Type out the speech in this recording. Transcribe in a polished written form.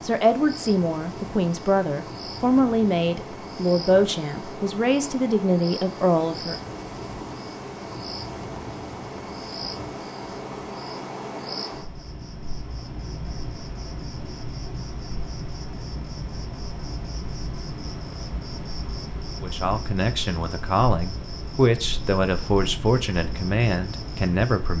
Sir Edward Seymour, the Queen's brother, formerly made Lord Beauchamp, was raised to the dignity of Earl of her. Which all connection with a calling, which, though it affords fortune and command, can never permit